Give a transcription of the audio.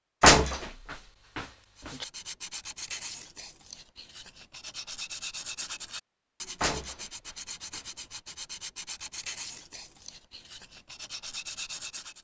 (no speech)